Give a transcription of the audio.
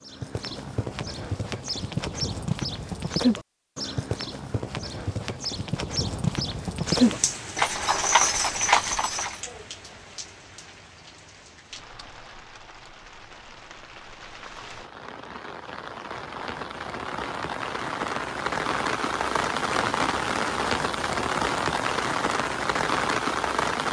(no speech)